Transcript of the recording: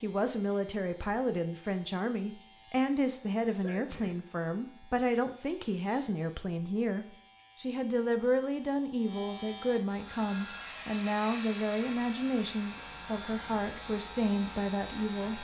He was a military pilot in the French Army and is the head of an airplane firm, but I don't think he has an airplane here. She had deliberately done evil that good might come, and now the very imaginations of her heart were stained by that evil.